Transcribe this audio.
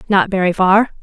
Not very far.